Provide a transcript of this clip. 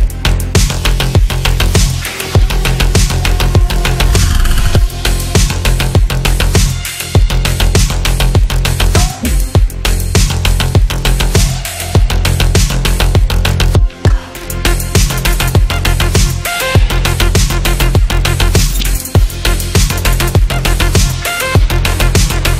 (no speech)